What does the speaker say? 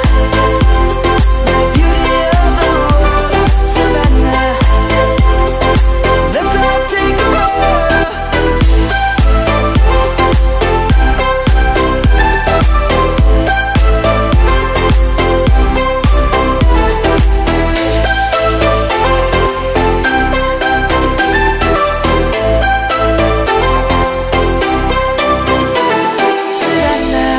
(no speech)